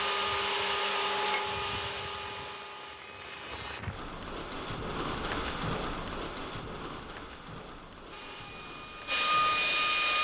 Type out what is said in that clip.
(no speech)